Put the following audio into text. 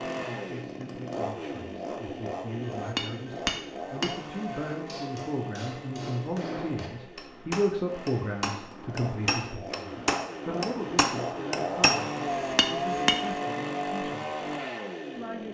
Obviously, as Matt noticed, are with the two bands in the foreground and some volunteers, he works up foregrounds to complete his picture. But a little distance below the foreground, he sees a chapel in the